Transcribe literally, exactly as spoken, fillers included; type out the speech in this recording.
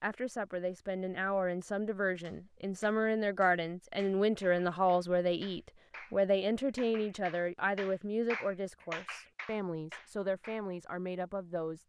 After supper they spend an hour in some diversion, in summer in their gardens, and in winter in the halls where they eat, where they entertain each other either with music or discourse. Families, so their families are made up of those